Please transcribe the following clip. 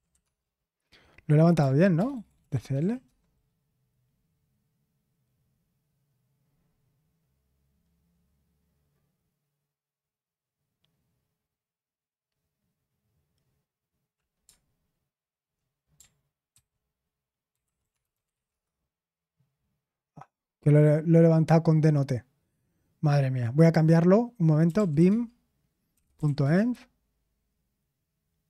Lo he levantado bien, ¿no? DCL. Que lo he levantado con denote. Madre mía. Voy a cambiarlo. Un momento. Bim.env.